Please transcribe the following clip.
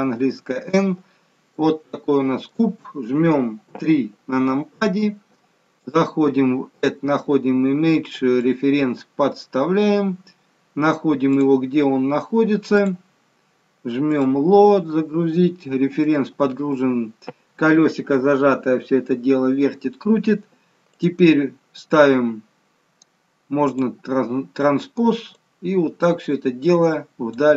английская N. Вот такой у нас куб. Жмем 3 на нампаде. Заходим в Add, находим Image, референс подставляем. Находим его, где он находится. Жмем Load, загрузить. Референс подгружен. Колесико зажатое, все это дело вертит, крутит. Теперь ставим, можно транспоз. И вот так все это дело вдаль.